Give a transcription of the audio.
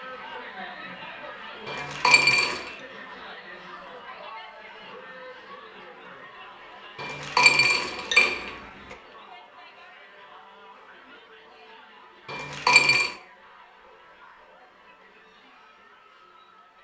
(no speech)